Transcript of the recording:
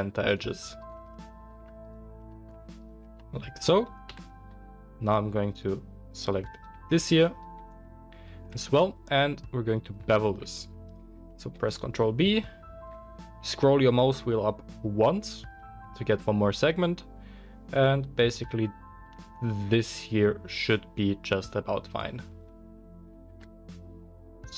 center edges. Like so. Now I'm going to select this here as well, and we're going to bevel this. So press Ctrl B, scroll your mouse wheel up once to get one more segment, and basically this here should be just about fine.